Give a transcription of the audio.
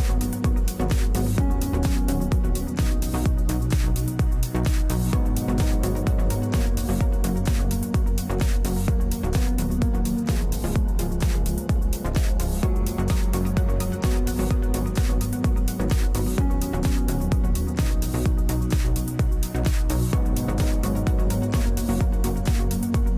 (no speech)